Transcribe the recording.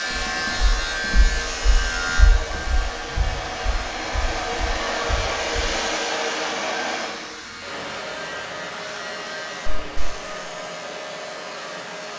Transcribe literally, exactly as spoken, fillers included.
(no speech)